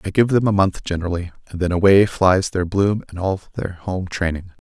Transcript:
I give them a month generally, and then away flies their bloom and all their home training.